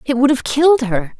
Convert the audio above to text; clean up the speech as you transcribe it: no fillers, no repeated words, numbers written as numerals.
It would have killed her.